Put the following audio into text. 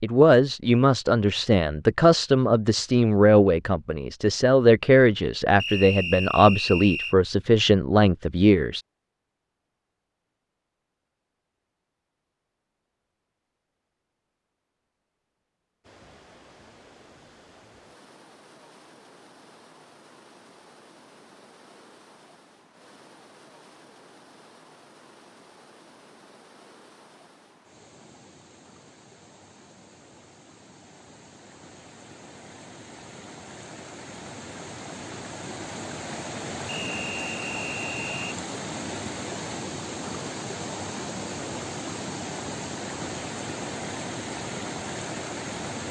It was, you must understand, the custom of the steam railway companies to sell their carriages after they had been obsolete for a sufficient length of years.